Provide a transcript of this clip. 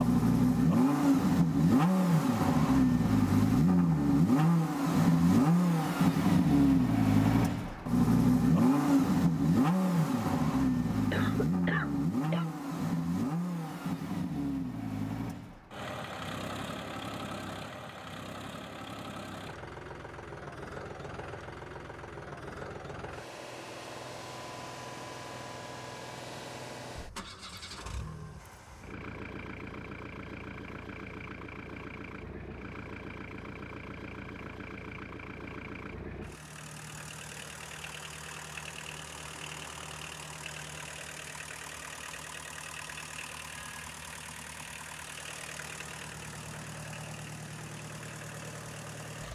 (no speech)